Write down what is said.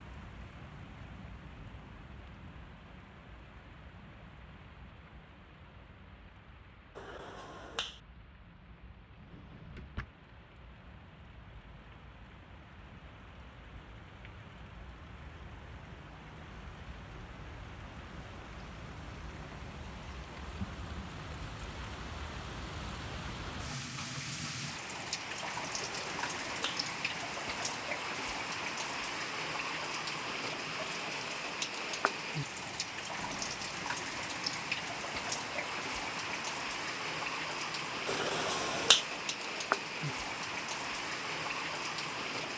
(no speech)